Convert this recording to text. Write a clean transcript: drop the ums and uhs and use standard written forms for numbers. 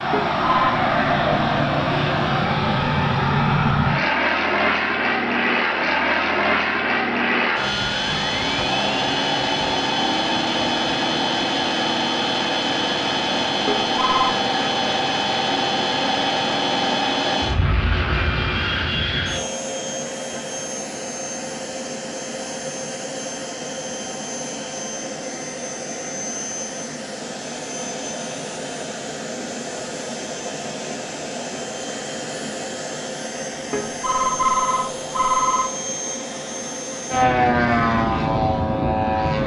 (no speech)